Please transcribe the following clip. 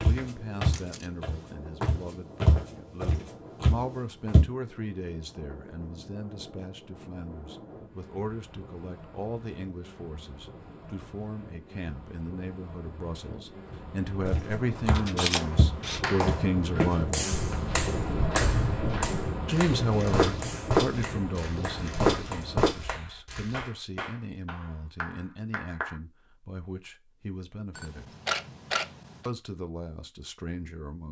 William passed that interval in his beloved Berlin. Marlborough spent 2 or 3 days there, and was then dispatched to Flanders with orders to collect all the English forces, to form a camp in the neighborhood of Brussels, and to have everything in readiness for the king's arrival. James, however, partly from dullness and partly from selfishness, could never see any immorality in any action by which he was benefited. He was to the last a stranger among